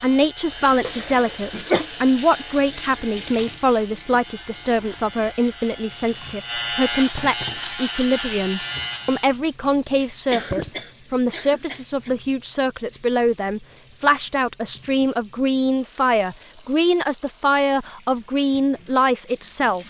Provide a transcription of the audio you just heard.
and nature's balance is delicate, and what great happenings may follow the slightest disturbance of her infinitely sensitive, her complex equilibrium. From every concave surface, from the surfaces of the huge circlets below them, flashed out a stream of green fire, green as the fire of green life itself.